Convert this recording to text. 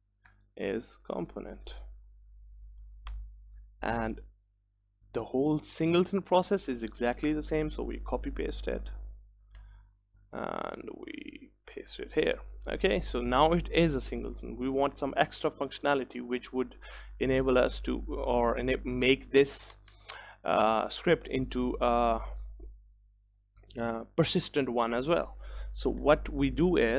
is component, and the whole singleton process is exactly the same, so we copy paste it and we paste it here. Okay, so now it is a singleton. We want some extra functionality which would enable us to, or make this script into a persistent one as well. So what we do is